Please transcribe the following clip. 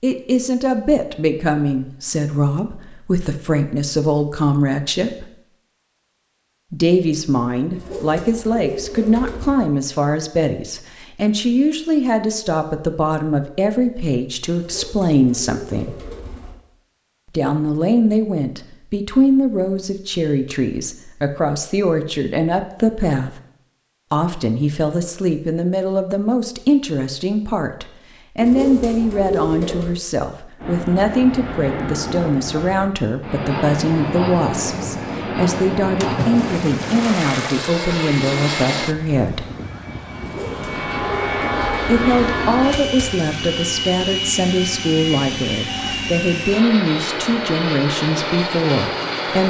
"It isn't a bit becoming," said Rob, with the frankness of old comradeship. Davy's mind, like his legs, could not climb as far as Betty's, and she usually had to stop at the bottom of every page to explain something. Down the lane they went, between the rows of cherry trees, across the orchard, and up the path. Often he fell asleep in the middle of the most interesting part, and then Betty read on to herself, with nothing to break the stillness around her but the buzzing of the wasps as they darted angrily in and out of the open window above her head. It held all that was left of the scattered Sunday school library that had been in use 2 generations before, and